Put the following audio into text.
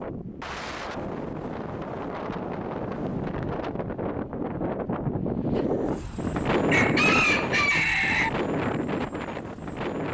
(no speech)